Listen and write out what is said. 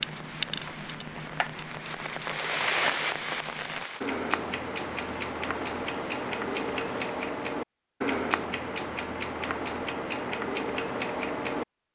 (no speech)